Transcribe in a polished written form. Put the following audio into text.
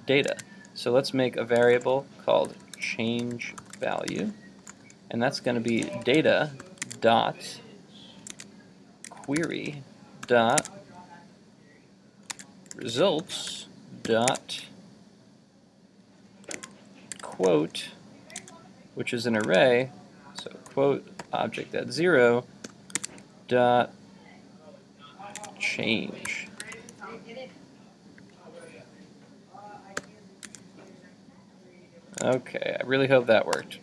data. So let's make a variable called change value, and that's going to be data dot query dot results dot quote, which is an array, so quote object at 0 dot change. Okay, I really hope that worked.